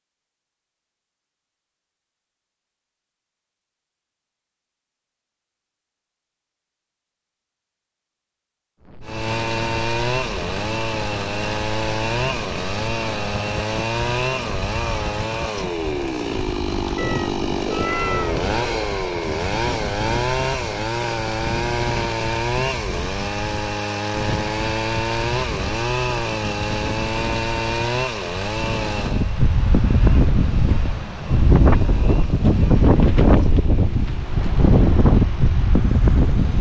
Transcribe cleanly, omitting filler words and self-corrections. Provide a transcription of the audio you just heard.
(no speech)